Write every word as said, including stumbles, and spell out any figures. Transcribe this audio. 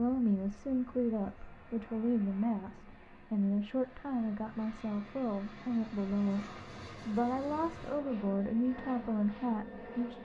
below me was soon cleared up, which relieved the mast, and in a short time I got myself furled and went below. But I lost overboard a new tarpaulin hat, which